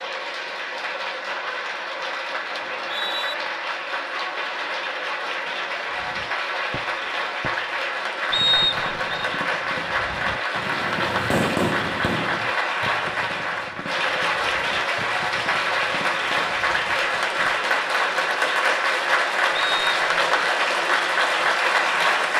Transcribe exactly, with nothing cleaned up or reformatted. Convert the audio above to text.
(no speech)